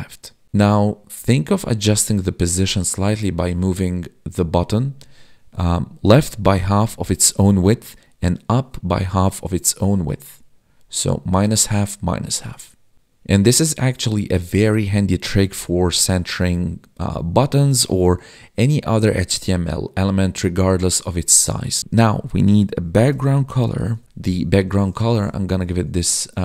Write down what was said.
left. Now think of adjusting the position slightly by moving the button left by half of its own width and up by half of its own width. So minus half, minus half. And this is actually a very handy trick for centering buttons or any other HTML element regardless of its size. Now we need a background color. The background color, I'm gonna give it this